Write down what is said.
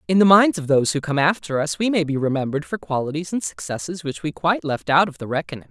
In the minds of those who come after us, we may be remembered for qualities and successes which we quite left out of the reckoning.